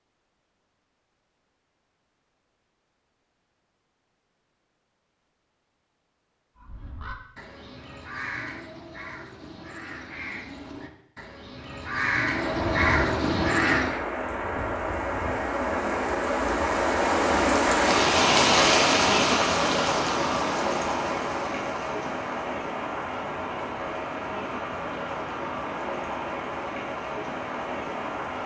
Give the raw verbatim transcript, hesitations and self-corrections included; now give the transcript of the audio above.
(no speech)